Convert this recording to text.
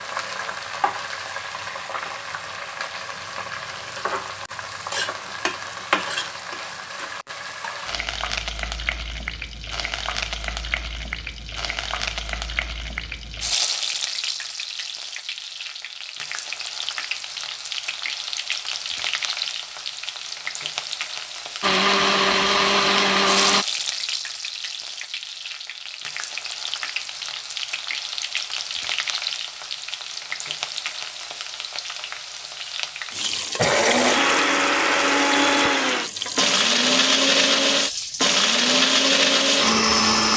(no speech)